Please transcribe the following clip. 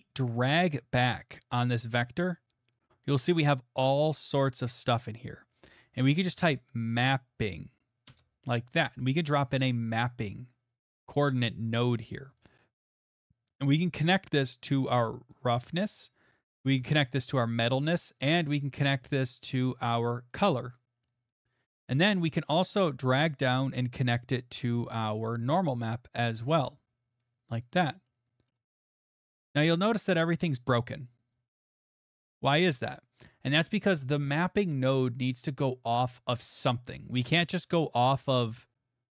drag back on this vector, you'll see we have all sorts of stuff in here. And we could just type mapping like that. And we could drop in a mapping coordinate node here. And we can connect this to our roughness. We can connect this to our metalness, and we can connect this to our color. And then we can also drag down and connect it to our normal map as well, like that. Now you'll notice that everything's broken. Why is that? And that's because the mapping node needs to go off of something. We can't just go off of